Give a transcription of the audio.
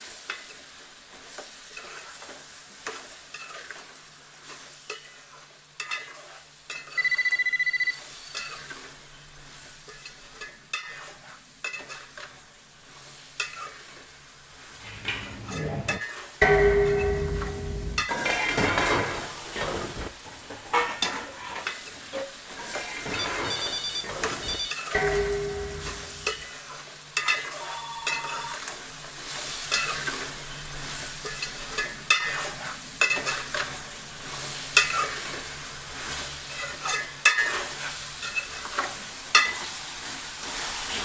(no speech)